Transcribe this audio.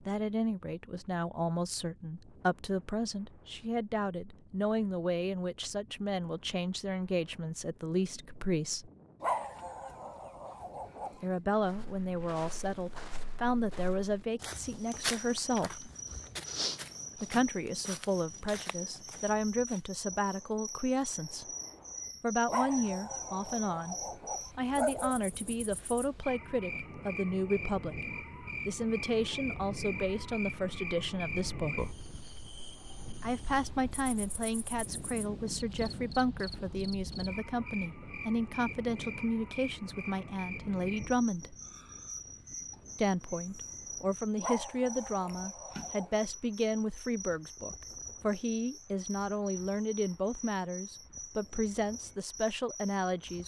That, at any rate, was now almost certain. Up to the present, she had doubted, knowing the way in which such men will change their engagements at the least caprice. Arabella, when they were all settled, found that there was a vacant seat next to herself. The country is so full of prejudice that I am driven to sabbatical quiescence. For about 1 year, off and on, I had the honor to be the photoplay critic of the New Republic. This invitation also based on the first edition of this book. I have passed my time in playing cat's cradle with Sir Geoffrey Bunker for the amusement of the company, and in confidential communications with my aunt and Lady Drummond. Standpoint, or from the history of the drama, had best begin with Freeburg's book, for he is not only learned in both matters, but presents the special analogies